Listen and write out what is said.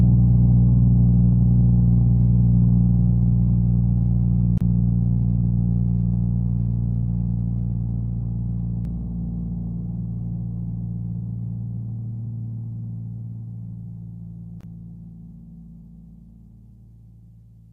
(no speech)